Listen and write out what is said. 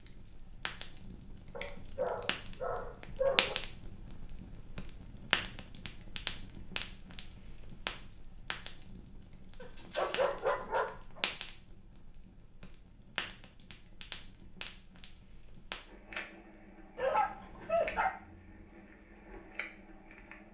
(no speech)